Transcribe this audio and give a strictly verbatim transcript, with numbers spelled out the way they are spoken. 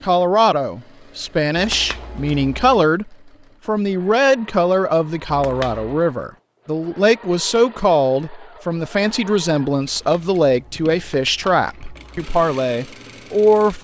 Colorado, Spanish, meaning colored, from the red color of the Colorado River. The lake was so called from the fancied resemblance of the lake to a fish trap, to parlay, or